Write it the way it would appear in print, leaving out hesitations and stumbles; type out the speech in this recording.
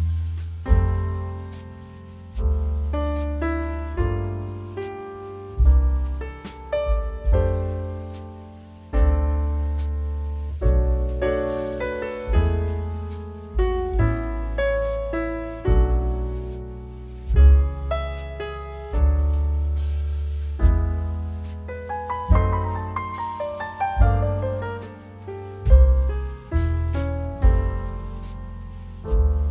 (no speech)